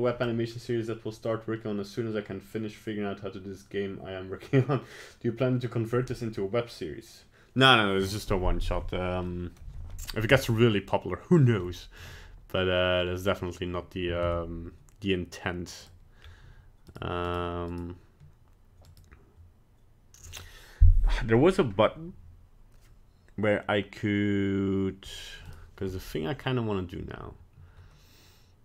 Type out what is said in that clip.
web animation series that will start working on as soon as I can finish figuring out how to do this game I am working on. Do you plan to convert this into a web series? No, it's just a one-shot. If it gets really popular, who knows? But that's definitely not the intent. There was a button where I could, because the thing I kind of want to do now